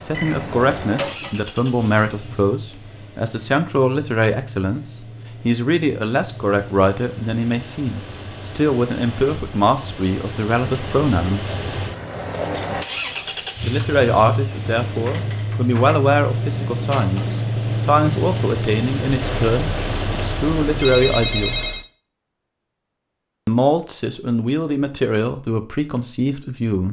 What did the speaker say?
setting up correctness, that humble merit of prose, as the central literary excellence, he is really a less correct writer than he may seem, still with an imperfect mastery of the relative pronoun. The literary artist, therefore, will be well aware of physical science, science also attaining, in its turn, its true literary ideal. Molds his unwieldy material to a preconceived view.